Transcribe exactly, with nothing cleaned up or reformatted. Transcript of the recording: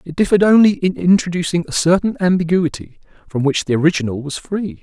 It differed only in introducing a certain ambiguity from which the original was free.